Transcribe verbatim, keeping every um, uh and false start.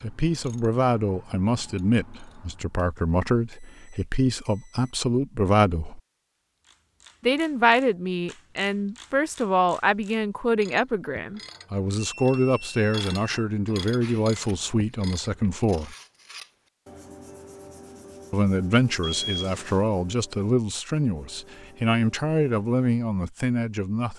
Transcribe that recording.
"A piece of bravado, I must admit," Mister Parker muttered. "A piece of absolute bravado." They'd invited me, and first of all, I began quoting epigram. I was escorted upstairs and ushered into a very delightful suite on the second floor. When adventurous is, after all, just a little strenuous, and I am tired of living on the thin edge of nothing.